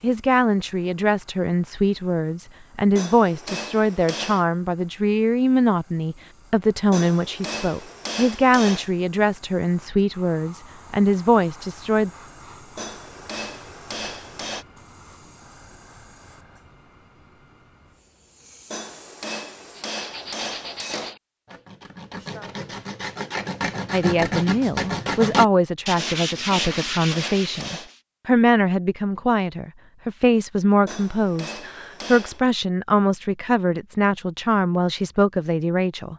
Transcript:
His gallantry addressed her in sweet words, and his voice destroyed their charm by the dreary monotony of the tone in which he spoke. His gallantry addressed her in sweet words, and his voice destroyed Heidi at the mill was always attractive as a topic of conversation. Her manner had become quieter, her face was more composed, her expression almost recovered its natural charm while she spoke of Lady Rachel.